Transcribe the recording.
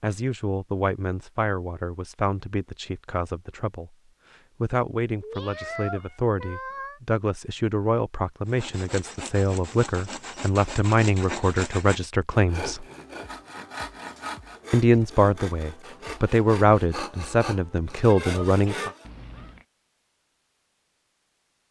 As usual, the white men's firewater was found to be the chief cause of the trouble. Without waiting for legislative authority, Douglas issued a royal proclamation against the sale of liquor and left a mining recorder to register claims. Indians barred the way, but they were routed and 7 of them killed in a running